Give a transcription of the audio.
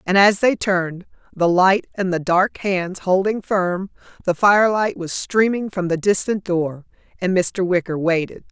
And as they turned, the light and the dark hands holding firm, the firelight was streaming from the distant door, and Mr. Wicker waited.